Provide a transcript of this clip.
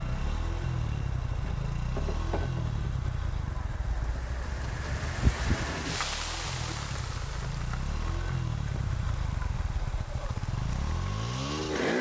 (no speech)